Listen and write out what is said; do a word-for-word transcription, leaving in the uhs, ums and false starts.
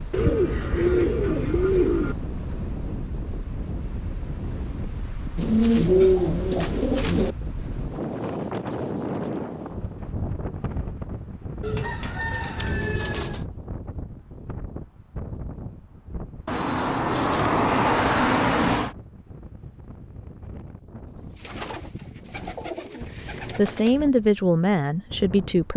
The same individual man should be two